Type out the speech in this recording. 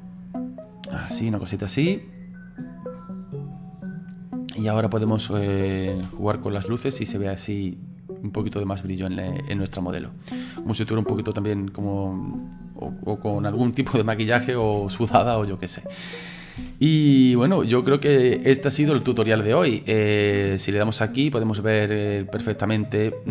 Así, una cosita así. Y ahora podemos jugar con las luces y se ve así un poquito de más brillo en nuestra modelo. Como si tuviera un poquito también como... O con algún tipo de maquillaje o sudada o yo qué sé. Y bueno, yo creo que este ha sido el tutorial de hoy. Si le damos aquí podemos ver perfectamente